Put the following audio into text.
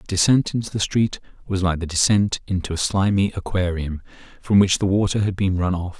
Descent into the street was like the descent into a slimy aquarium from which the water had been run off.